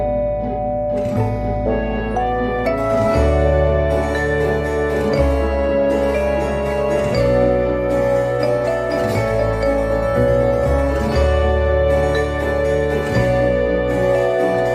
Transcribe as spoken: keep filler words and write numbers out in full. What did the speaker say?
(no speech)